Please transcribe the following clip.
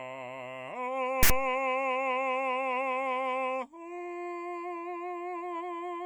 (no speech)